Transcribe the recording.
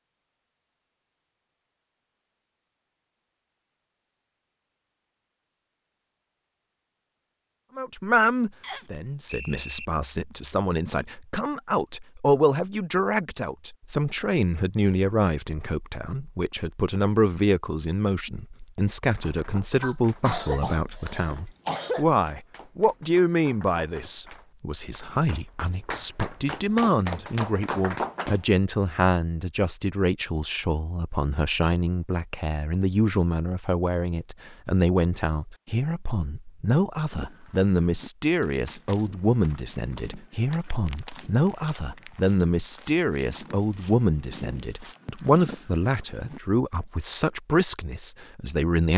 "Come out, ma'am," then said Mrs. Sparsit to someone inside. "Come out, or we'll have you dragged out." Some train had newly arrived in Coketown, which had put a number of vehicles in motion, and scattered a considerable bustle about the town. "Why, what do you mean by this?" was his highly unexpected demand, in great warmth. A gentle hand adjusted Rachel's shawl upon her shining black hair in the usual manner of her wearing it, and they went out. Hereupon no other than the mysterious old woman descended. One of the latter drew up with such briskness, as they were in the